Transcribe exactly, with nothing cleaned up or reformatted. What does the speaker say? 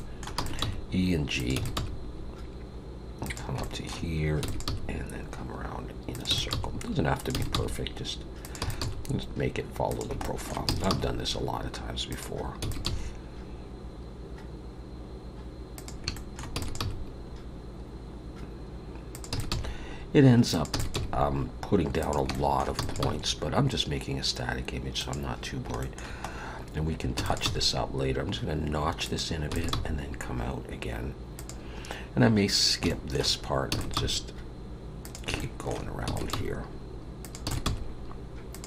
E and G, and come up to here, and then come around in a circle. It doesn't have to be perfect, just, just make it follow the profile. I've done this a lot of times before. It ends up um, putting down a lot of points, but I'm just making a static image, so I'm not too worried. And we can touch this up later. I'm just going to notch this in a bit and then come out again. And I may skip this part and just keep going around here.